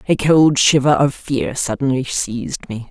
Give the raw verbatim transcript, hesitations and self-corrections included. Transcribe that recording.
A cold shiver of fear suddenly seized me.